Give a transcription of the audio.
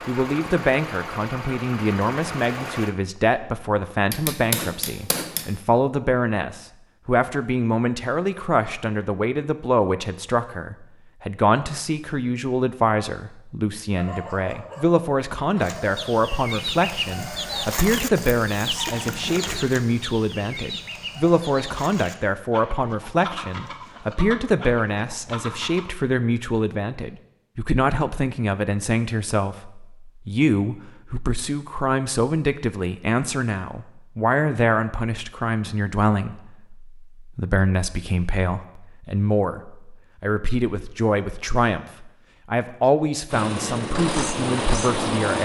We will leave the banker contemplating the enormous magnitude of his debt before the phantom of bankruptcy, and follow the Baroness, who, after being momentarily crushed under the weight of the blow which had struck her, had gone to seek her usual advisor, Lucien Debray. Villefort's conduct, therefore, upon reflection, appeared to the Baroness as if shaped for their mutual advantage. Villefort's conduct, therefore, upon reflection, appeared to the Baroness as if shaped for their mutual advantage. You could not help thinking of it and saying to yourself, "You, who pursue crime so vindictively, answer now. Why are there unpunished crimes in your dwelling?" The Baroness became pale, and more. I repeat it with joy, with triumph. I have always found some proof of human perversity or